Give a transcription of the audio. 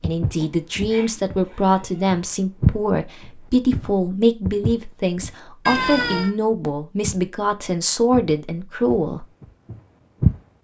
And indeed, the dreams that were brought to them seem poor, pitiful, make believe things, often ignoble, misbegotten, sordid, and cruel.